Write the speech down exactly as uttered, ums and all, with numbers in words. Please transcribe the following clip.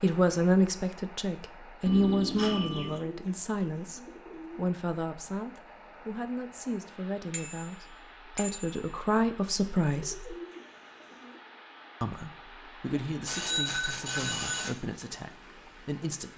It was an unexpected check, and he was mourning over it in silence, when Father Absinthe, who had not ceased ferreting about, uttered a cry of surprise. We could hear the sixteenth Pennsylvania open its attack, and instantly